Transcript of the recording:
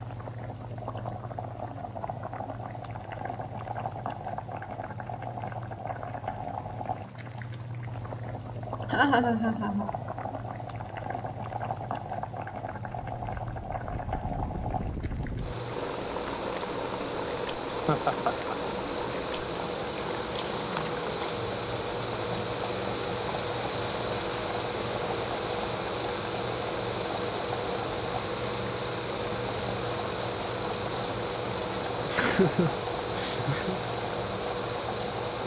(no speech)